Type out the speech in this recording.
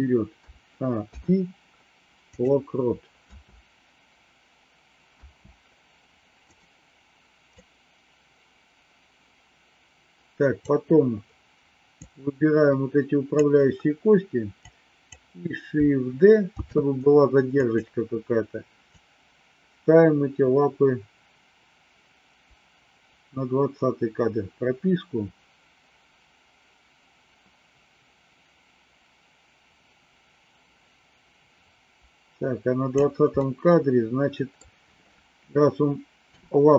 вперед. И локрот. Так, потом выбираем вот эти управляющие кости. И Shift-D, чтобы была задержка какая-то. Ставим эти лапы на 20-й кадр. Прописку. Так, а на 20-м кадре, значит, раз он лапы